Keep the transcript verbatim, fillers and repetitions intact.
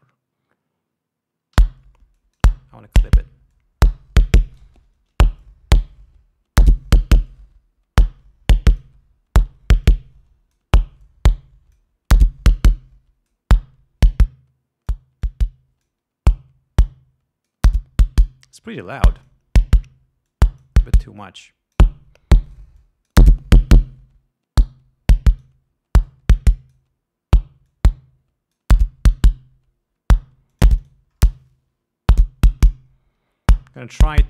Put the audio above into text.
I want to clip it. It's pretty loud, a bit too much. I'm gonna try it